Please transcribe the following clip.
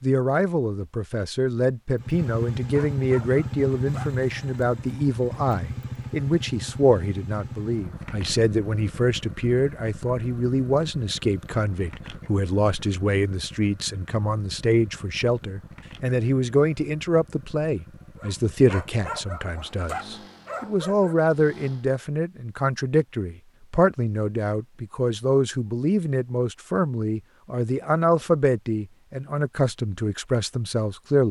The arrival of the professor led Peppino into giving me a great deal of information about the evil eye, in which he swore he did not believe. I said that when he first appeared, I thought he really was an escaped convict who had lost his way in the streets and come on the stage for shelter, and that he was going to interrupt the play, as the theater cat sometimes does. It was all rather indefinite and contradictory, partly, no doubt, because those who believe in it most firmly are the analphabeti and unaccustomed to express themselves clearly.